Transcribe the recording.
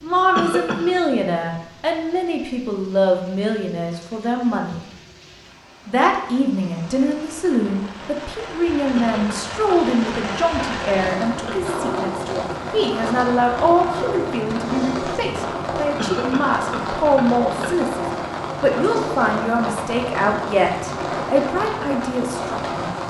Mom is a millionaire, and many people love millionaires for their money. That evening at dinner in the saloon, the pea-green young man strolled in with a jaunty air and took his seat next to her. He has not allowed all human feeling to be replaced by a cheap mask of poor moral cynicism. But you'll find your mistake out yet. A bright idea struck him.